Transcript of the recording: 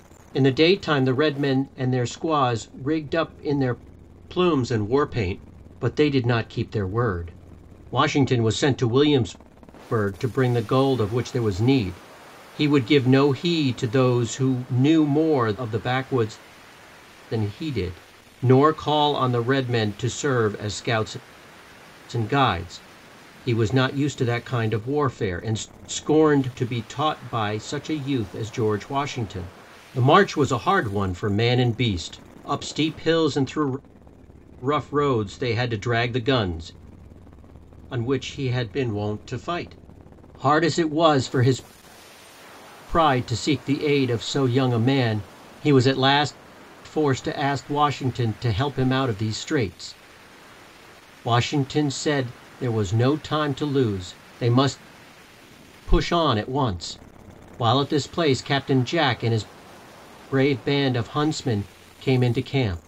In the daytime the red men and their squaws rigged up in their plumes and war paint, but they did not keep their word. Wash ing ton was sent to Will iams burg to bring the gold of which there was need. He would give no heed to those who knew more of the backwoods than he did, nor call on the red men to serve as scouts and guides. He was not used to that kind of warfare, and scorned to be taught by such a youth as George Wash ing ton. The march was a hard one for man and beast. Up steep hills and through rough roads they had to drag the guns, on which he had been wont to fight. Hard as it was for his pride to seek the aid of so young a man, he was at last forced to ask Wash ing ton to help him out of these straits. Wash ing ton said there was no time to lose. They must push on at once. While at this place Captain Jack and his brave band of huntsmen came into camp.